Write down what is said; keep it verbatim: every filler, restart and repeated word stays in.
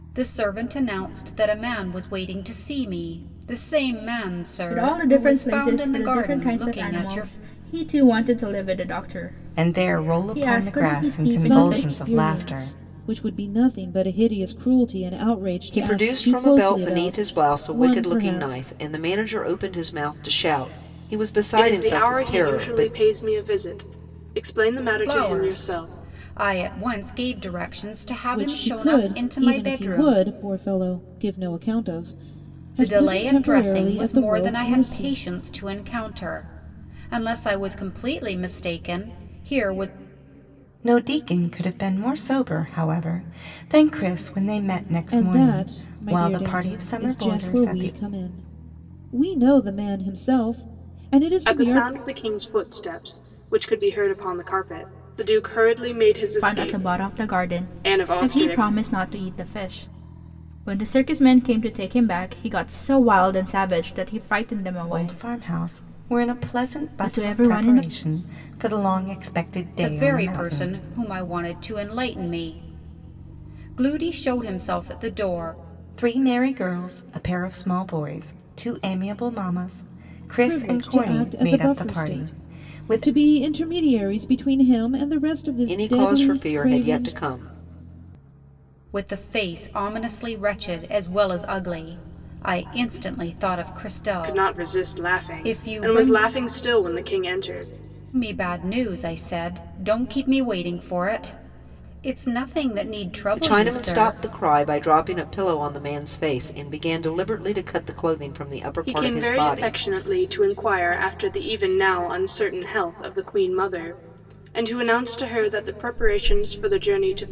The servant announced that a man was waiting to see me. The same man, sir, with all the different who was found in the garden looking at your... He too wanted to live with the doctor. And there roll upon the grass in convulsions of laughter, which would be nothing but a hideous cruelty and outrage. He produced from a belt beneath his blouse a wicked-looking knife, and the manager opened his mouth to shout. He was beside himself with terror. It is the hour he usually pays me a visit. Explain the matter to him yourself. I at once gave directions to have him shown up into my bedroom. Which he would, poor fellow, give no account of. The delay of dressing was more than I had patience to encounter. Unless I was completely mistaken, here was... No deacon could have been more sober, however, than Chris when they met next and morning, that, while the party of summer boarders at the... come in. We know the man himself, and it is... At the sound of the king's footsteps, which could be heard upon the carpet, the Duke hurriedly made his escape. Found at the bottom of the garden, Anne of Austria, as he promised not to eat the fish. When the circus men came to take him back, he got so wild and savage that he frightened them away. Old farmhouse were in a pleasant bustle of preparation for the long-expected day on the very person whom I wanted to enlighten me. Gloody showed himself at the door. Three merry girls, a pair of small boys, two amiable mammas, Chris and Corny made up the party. With to be intermediaries between him and the rest of this any cause for fear had yet to come. With the face ominously wretched as well as ugly, I instantly thought of Christelle. Could not resist laughing, if you and was laughing still when the king entered. Me bad news, I said. Don't keep me waiting for it. It's nothing that need trouble you, sir. The Chinaman stopped the cry by dropping a pillow on the man's face and began deliberately to cut the clothing from the upper part of his body. He came very affectionately to inquire after the even now uncertain health of the Queen Mother, and to announce to her that the preparations for the journey to